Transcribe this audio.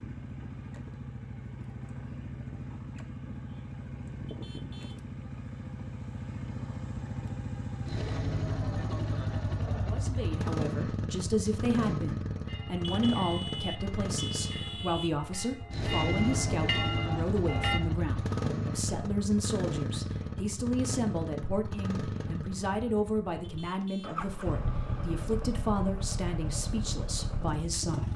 Obeyed, however, just as if they had been, and one and all kept their places, while the officer, following his scout, rode away from the ground. Settlers and soldiers, hastily assembled at Port Ing and presided over by the commandant of the fort, the afflicted father standing speechless by his side.